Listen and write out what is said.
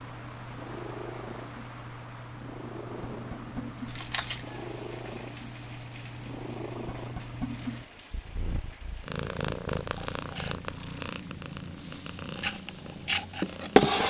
(no speech)